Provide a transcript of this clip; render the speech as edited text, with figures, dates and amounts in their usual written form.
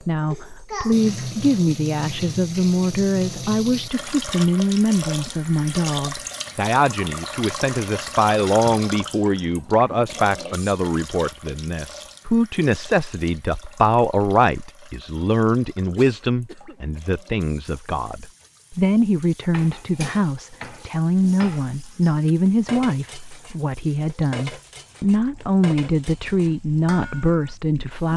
Now, please give me the ashes of the mortar, as I wish to keep them in remembrance of my dog. Diogenes, who was sent as a spy long before you, brought us back another report than this. Who to necessity doth bow aright is learned in wisdom and the things of God. Then he returned to the house, telling no one, not even his wife, what he had done. Not only did the tree not burst into flowers,